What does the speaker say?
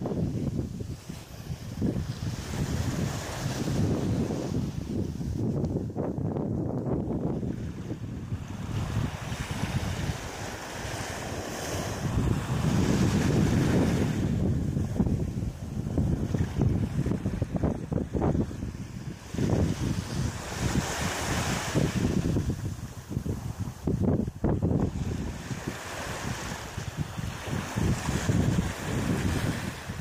(no speech)